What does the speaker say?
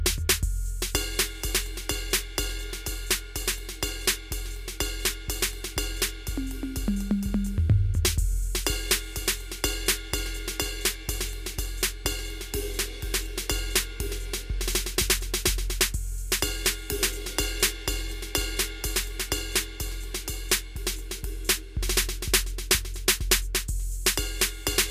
(no speech)